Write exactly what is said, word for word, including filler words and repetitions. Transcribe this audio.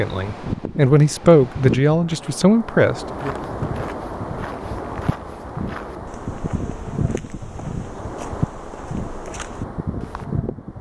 And when he spoke, the geologist was so impressed.